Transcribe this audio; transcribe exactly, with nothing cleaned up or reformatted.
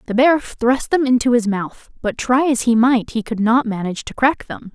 The bear thrust them into his mouth, but try as he might, he could not manage to crack them.